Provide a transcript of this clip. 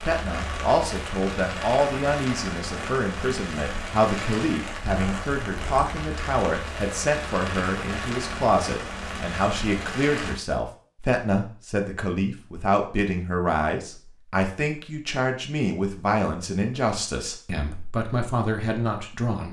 Fetnah also told them all the uneasiness of her imprisonment, how the Caliph, having heard her talk in the tower, had sent for her into his closet, and how she had cleared herself. "Fetnah," said the Caliph, without bidding her rise, "I think you charge me with violence and injustice." But my father had not drawn